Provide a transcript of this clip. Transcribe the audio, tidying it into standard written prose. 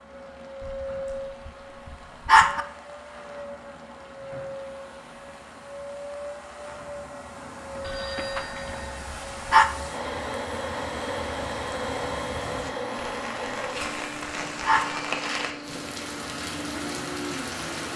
(no speech)